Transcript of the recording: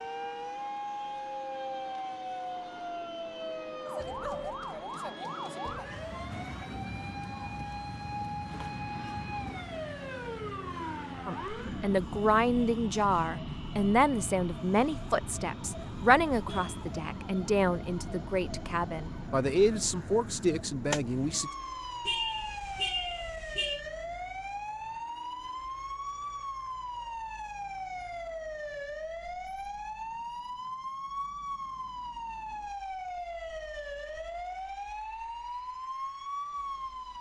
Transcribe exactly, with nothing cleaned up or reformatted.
And the grinding jar, and then the sound of many footsteps running across the deck and down into the great cabin. By the aid of some forked sticks and banging, we...